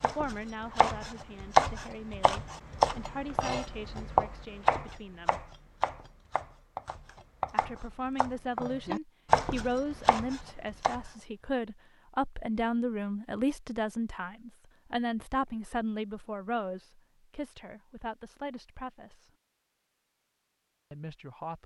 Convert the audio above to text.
The former now held out his hand to Harry Maylie, and hearty salutations were exchanged between them. After performing this evolution, he rose and limped as fast as he could up and down the room at least a dozen times, and then stopping suddenly before Rose, kissed her without the slightest preface. "Mr. Hawthorne